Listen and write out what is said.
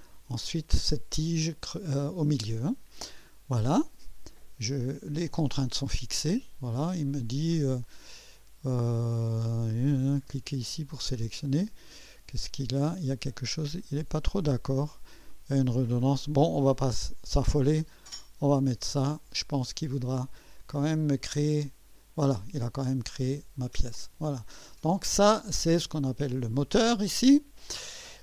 ensuite cette tige au milieu. Voilà, les contraintes sont fixées. Voilà, il me dit cliquez ici pour sélectionner. Qu'est-ce qu'il a? Il y a quelque chose, il n'est pas trop d'accord. Il y a une redondance. Bon, on va pas s'affoler, on va mettre ça. Je pense qu'il voudra quand même me créer. Voilà, il a quand même créé ma pièce. Voilà, donc ça c'est ce qu'on appelle le moteur ici.